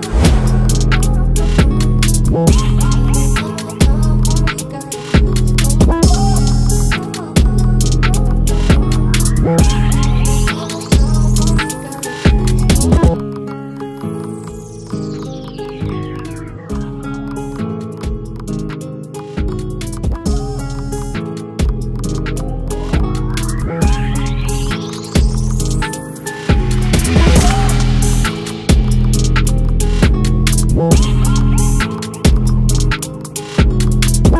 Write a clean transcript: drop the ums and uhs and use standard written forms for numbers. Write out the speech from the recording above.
(no speech)